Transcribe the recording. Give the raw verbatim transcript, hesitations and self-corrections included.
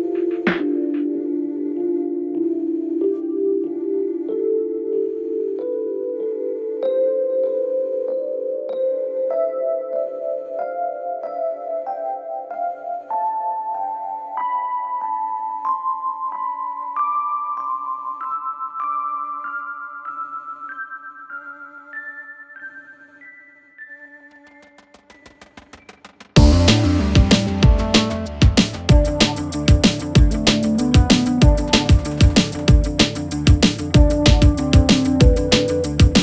(no speech)